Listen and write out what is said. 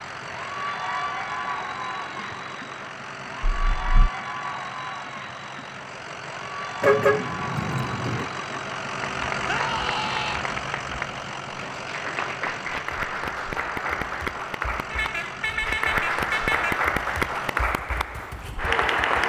(no speech)